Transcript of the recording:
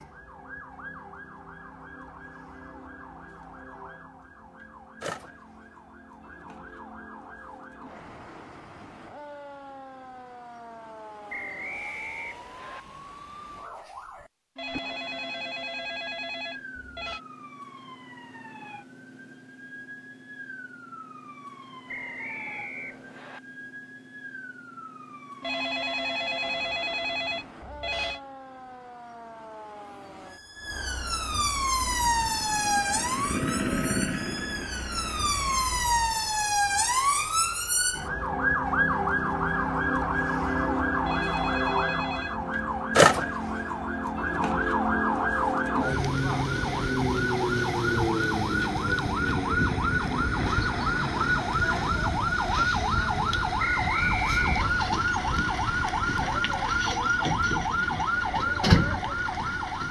(no speech)